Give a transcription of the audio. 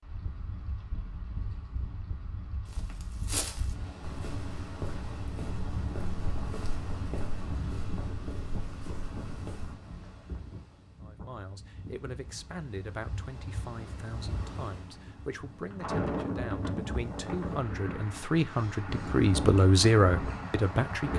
It will have expanded about 25,000 times, which will bring the temperature down to between 200 and 300 degrees below zero. A battery